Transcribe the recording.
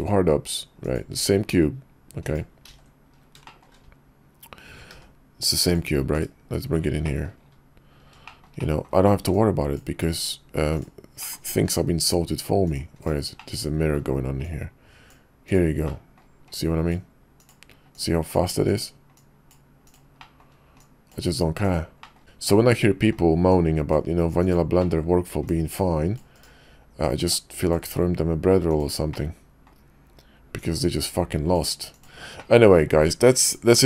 hard ups, right? The same cube, okay? It's the same cube, right? Let's bring it in here. You know, I don't have to worry about it because things have been sorted for me. Where is it? There's a mirror going on in here. Here you go. See what I mean? See how fast it is? I just don't care. So when I hear people moaning about, you know, Vanilla Blender workflow being fine, I just feel like throwing them a bread roll or something. Because they just fucking lost. Anyway, guys, that's it.